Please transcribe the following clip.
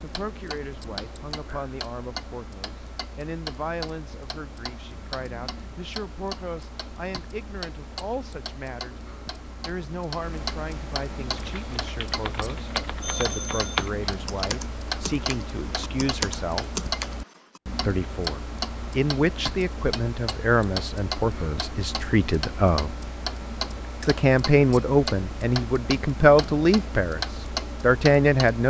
The procurator's wife hung upon the arm of Porthos, and in the violence of her grief she cried out, "Monsieur Porthos, I am ignorant of all such matters." "There is no harm in trying to buy things cheap, Monsieur Porthos," said the procurator's wife, seeking to excuse herself. XXXIV. In which the equipment of Aramis and Porthos is treated of. The campaign would open, and he would be compelled to leave Paris. D'Artagnan had no